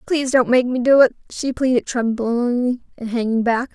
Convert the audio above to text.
Please don't make me do it, she pleaded tremblingly and hanging back.